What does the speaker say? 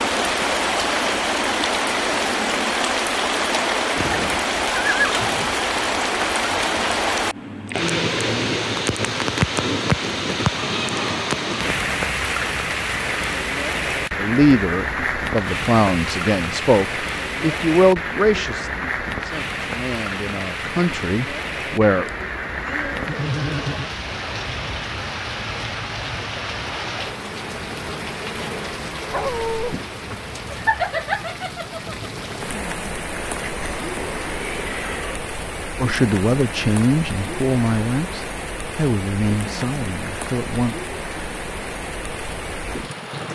Leader of the clowns again spoke, if you will, graciously. And in a country where or should the weather change and cool my lamps, I would remain silent until it won't.